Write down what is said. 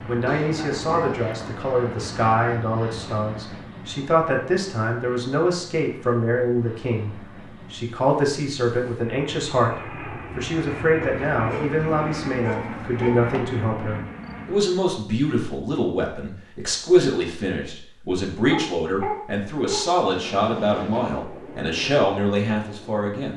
When Dionysia saw the dress, the color of the sky and all its stars, she thought that this time there was no escape from marrying the king. She called the sea serpent with an anxious heart, for she was afraid that now even Labismena could do nothing to help her. It was a most beautiful little weapon, exquisitely finished. It was a breech loader and threw a solid shot about a mile, and a shell nearly half as far again.